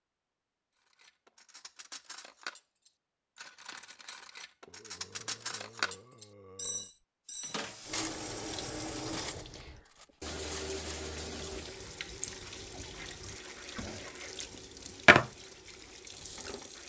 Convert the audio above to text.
(no speech)